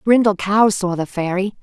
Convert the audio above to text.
Brindle Cow saw the fairy